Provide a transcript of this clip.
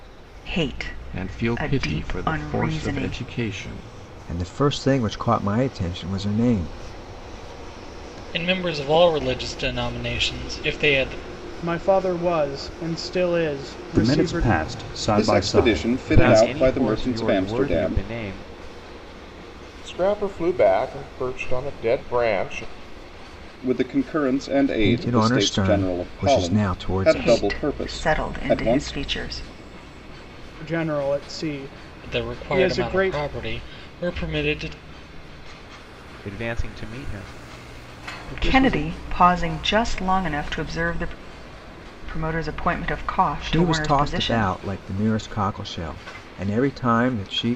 hate, and feel pity for the force of education. And the first thing which caught my attention was her name. And members of all religious denominations, if they had... My father was, and still is, the minutes passed, side by side. This expedition fitted out by the merchants of Amsterdam. Scrapper flew back and perched on a dead branch. With the concurrence and aid of the States General of Holland, had a double purpose. Settled into his features. General at sea. The required amount of property were permitted to... Advancing to meet him. Kennedy, pausing just long enough to observe the promoter's appointment of Koch to Warner's position. She was tossed about like the merest cockleshell, and every time that she